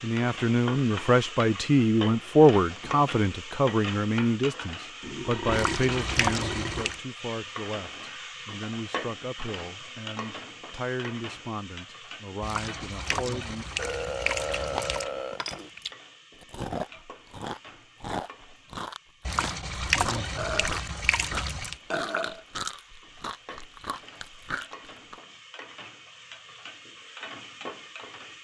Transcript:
In the afternoon, refreshed by tea, we went forward, confident of covering the remaining distance. But by a fatal chance, we crept too far to the left, and then we struck uphill, and, tired and despondent, arrived in a horrid...